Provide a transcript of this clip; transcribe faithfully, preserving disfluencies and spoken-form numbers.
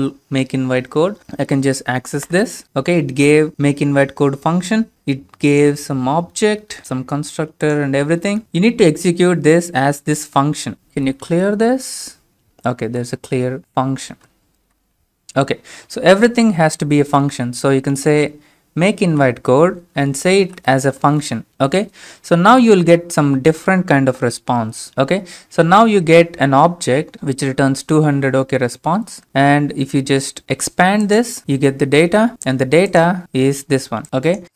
make invite code. I can just access this. Okay, it gave make invite code function. It gave some object, some constructor and everything. You need to execute this as this function. Can you clear this? Okay, there's a clear function. Okay, so everything has to be a function. So you can say make invite code and say it as a function. Okay, so now you'll get some different kind of response. Okay, so now you get an object which returns two hundred okay response, and if you just expand this, you get the data, and the data is this one. Okay,